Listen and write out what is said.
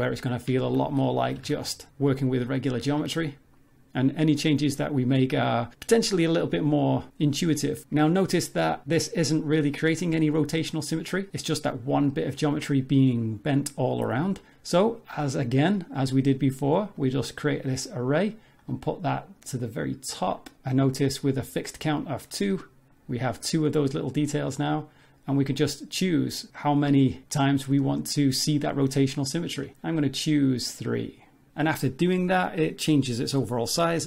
where it's going to feel a lot more like just working with regular geometry. And any changes that we make are potentially a little bit more intuitive. Now notice that this isn't really creating any rotational symmetry. It's just that one bit of geometry being bent all around. So as we did before, we just create this array and put that to the very top. And notice with a fixed count of 2, we have 2 of those little details now. And we could just choose how many times we want to see that rotational symmetry. I'm going to choose 3. And after doing that, it changes its overall size